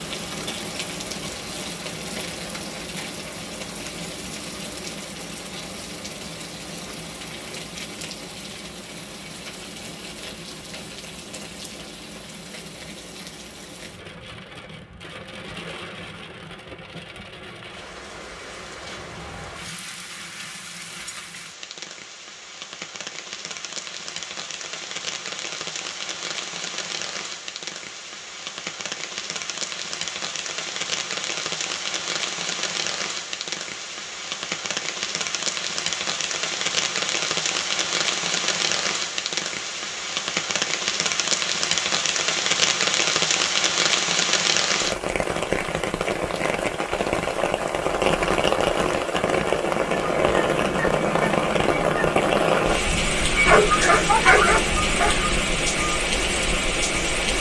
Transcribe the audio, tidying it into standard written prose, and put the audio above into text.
(no speech)